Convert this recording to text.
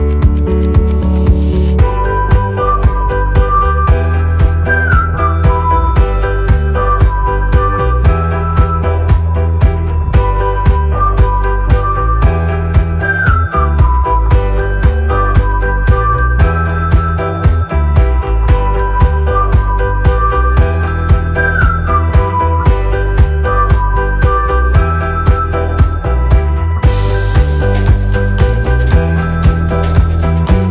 (no speech)